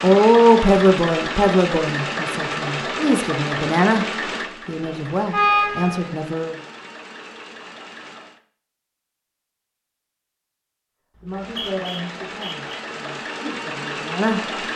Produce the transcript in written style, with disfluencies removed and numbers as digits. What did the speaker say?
Oh, peddler boy, he said to me, please give me a banana. The native well answered never. The monkey said, I must be kind. Please give me a banana.